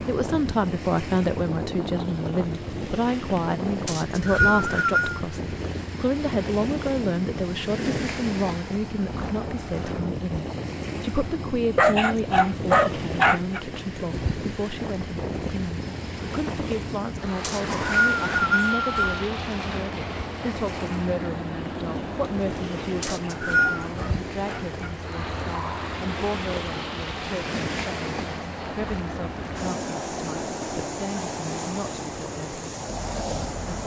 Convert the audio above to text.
It was some time before I found out where my two gentlemen lived, but I inquired and inquired, until at last I dropped across it. Clorinda had long ago learned that there was sure to be something wrong in anything that could not be said to admit living. She put the queer, cornery armful of potatoes down on the kitchen floor before she went into the cooking room. I couldn't forgive Florence, and I told her plainly I could never be a real friend to her again. Who talks of murdering a mad dog? What mercy had you upon my poor Clara when you dragged her from this wretched garden, and bore her away to your accursed insane asylum? Whoever himself was cast into the type, but Sanderson was not to be put there.